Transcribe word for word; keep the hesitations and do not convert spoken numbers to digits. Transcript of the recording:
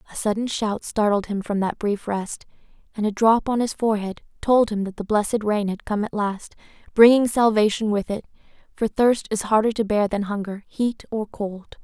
A sudden shout startled him from that brief rest, and a drop on his forehead told him that the blessed rain had come at last, bringing salvation with it, for thirst is harder to bear than hunger, heat, or cold.